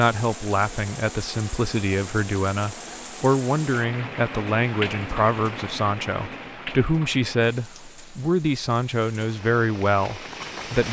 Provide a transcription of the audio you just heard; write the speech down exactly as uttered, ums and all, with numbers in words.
not help laughing at the simplicity of her duenna, or wondering at the language and proverbs of Sancho, to whom she said, "Worthy Sancho knows very well that